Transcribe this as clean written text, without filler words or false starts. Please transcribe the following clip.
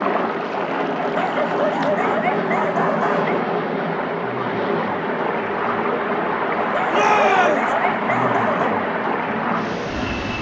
(no speech)